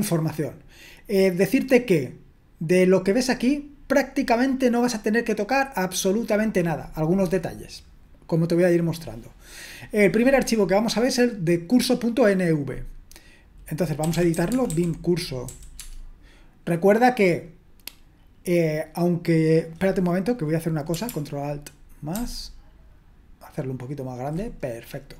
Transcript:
información. Decirte que de lo que ves aquí prácticamente no vas a tener que tocar absolutamente nada, algunos detalles, como te voy a ir mostrando. El primer archivo que vamos a ver es el de curso.nv. Entonces vamos a editarlo, bin curso. Recuerda que, aunque, espérate un momento que voy a hacer una cosa, control alt más, hacerlo un poquito más grande, perfecto.